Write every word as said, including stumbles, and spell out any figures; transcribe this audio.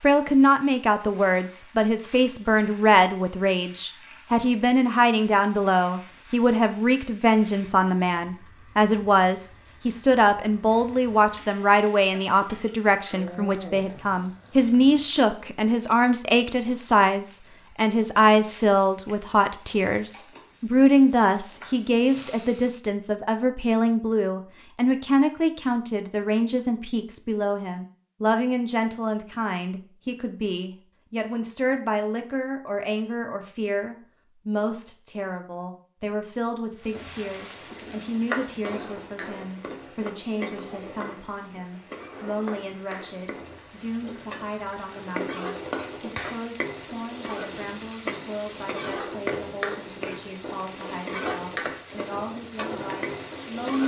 Frale could not make out the words, but his face burned red with rage. Had he been in hiding down below, he would have wreaked vengeance on the man. As it was, he stood up and boldly watched them ride away in the opposite direction from which they had come. His knees shook and his arms ached at his sides, and his eyes filled with hot tears. Brooding thus, he gazed at the distance of ever-paling blue, and mechanically counted the ranges and peaks below him. Loving and gentle and kind he could be, yet when stirred by liquor or anger or fear, most terrible. They were filled with big tears, and he knew the tears were for him, for the change which had come upon him, lonely and wretched, doomed to hide out on the mountains, his clothes torn by the brambles and soiled by the wet clay of the hole into which he had crawled to hide himself, and in all his young life, lonely